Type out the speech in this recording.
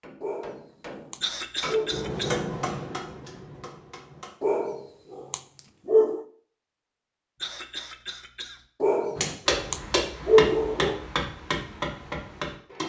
(no speech)